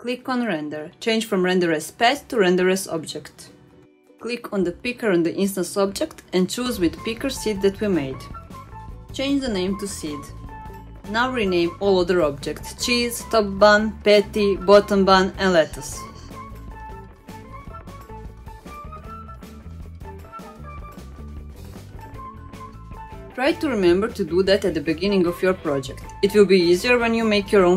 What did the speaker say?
Click on Render. Change from Render as Path to Render as Object. Click on the picker on the instance object and choose with picker seed that we made. Change the name to seed. Now rename all other objects: cheese, top bun, patty, bottom bun and lettuce. Try to remember to do that at the beginning of your project. It will be easier when you make your own